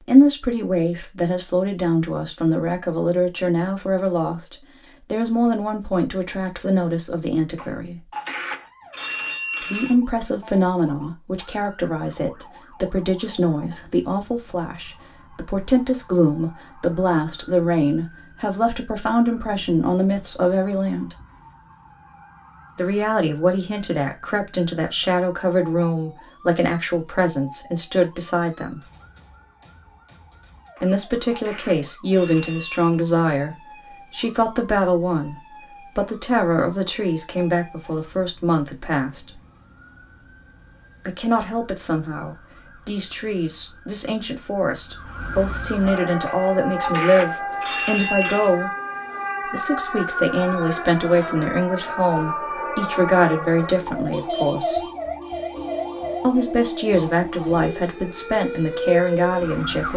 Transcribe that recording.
In this pretty waif that has floated down to us from the wreck of a literature now forever lost, there is more than one point to attract the notice of the antiquary. The impressive phenomena which characterize it, the prodigious noise, the awful flash, the portentous gloom, the blast, the rain, have left a profound impression on the myths of every land. The reality of what he hinted at crept into that shadow-covered room like an actual presence and stood beside them. In this particular case, yielding to his strong desire, she thought the battle won, but the terror of the trees came back before the first month had passed. I cannot help it somehow. These trees, this ancient forest, both seem knitted into all that makes me live, and if I go... The 6 weeks they annually spent away from their English home, each regarded very differently, of course. All his best years of active life had been spent in the care and guardianship